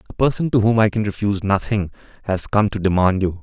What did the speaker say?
A person to whom I can refuse nothing has come to demand you.